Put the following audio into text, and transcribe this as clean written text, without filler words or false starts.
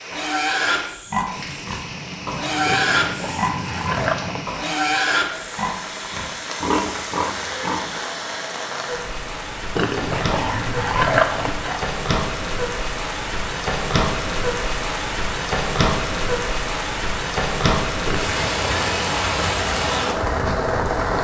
(no speech)